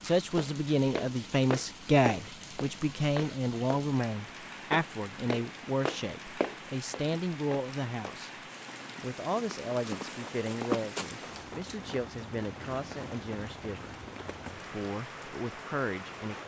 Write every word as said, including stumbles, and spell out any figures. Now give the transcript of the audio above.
Such was the beginning of the famous "gag," which became, and long remained afterward in a worse shape, a standing rule of the house. With all this elegance befitting royalty, Mister Childs has been a constant and generous giver, poor, but with courage and